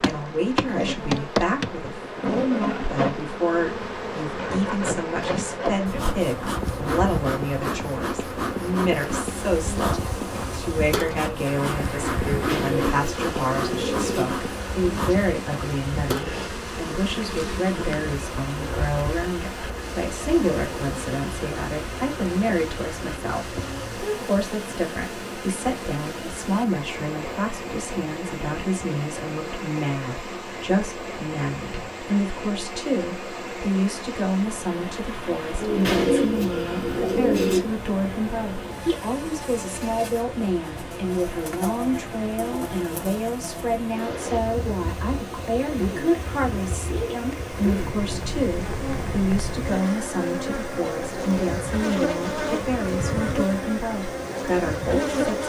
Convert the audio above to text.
And I'll wager I shall be back with a full knockback before you've even so much as fed the pig, let alone the other chores. Men are so slow. She waved her hand gaily and disappeared behind the pasture bars as she spoke. It was very ugly and muddy, and bushes with red berries began to grow around it. By a singular coincidence, he added, I've been married twice myself. And of course that's different. He sat down with a small mushroom and clasped his hands about his knees and looked mad, just mad. And of course, too, he used to go in the summer to the forest and dance in the moonlight with the fairies who adored him both. He always was a small-built man, and with a long trail and a veil spreading out so, why, I declare you could hardly see him. And of course, too, he used to go in the summer to the forest and dance in the moonlight with the fairies who adored him both. Got our whole sets